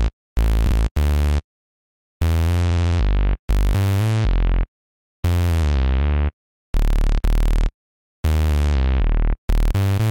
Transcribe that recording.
(no speech)